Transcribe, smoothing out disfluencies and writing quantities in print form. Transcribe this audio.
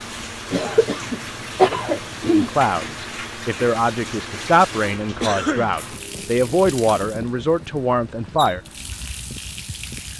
Clouds. If their object is to stop rain and cause drought, they avoid water and resort to warmth and fire.